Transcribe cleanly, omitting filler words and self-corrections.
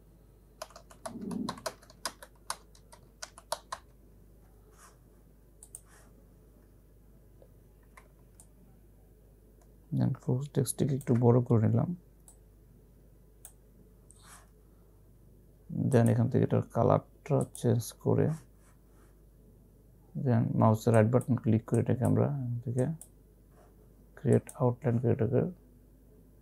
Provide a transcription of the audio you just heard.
ফুল টেক্সটটিকে একটু বড় করে নিলাম, দেন এখান থেকে এটার কালারটা চেঞ্জ করে দেন মাউসের রাইট বাটন ক্লিক করে এটাকে আমরা এখান থেকে ক্রিয়েট আউটলাইন করে এটাকে